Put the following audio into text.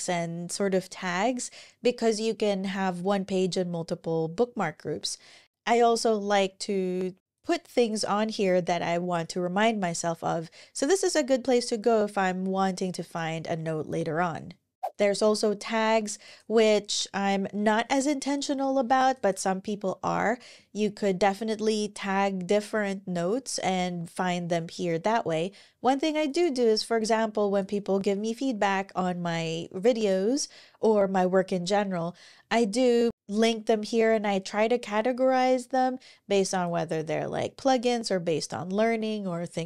and sort of tags because you can have one page and multiple bookmark groups. I also like to put things on here that I want to remind myself of. So this is a good place to go if I'm wanting to find a note later on. There's also tags, which I'm not as intentional about, but some people are. You could definitely tag different notes and find them here that way. One thing I do is, for example, when people give me feedback on my videos or my work in general, I do link them here and I try to categorize them based on whether they're like plugins or based on learning or things